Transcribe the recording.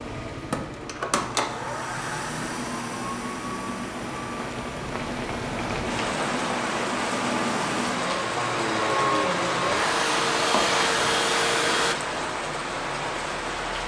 (no speech)